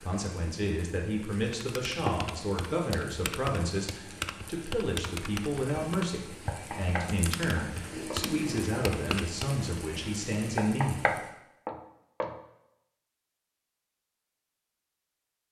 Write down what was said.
Consequence is that he permits the bashaws, or governors of provinces, to pillage the people without mercy, and in turn squeezes out of them the sums of which he stands in need.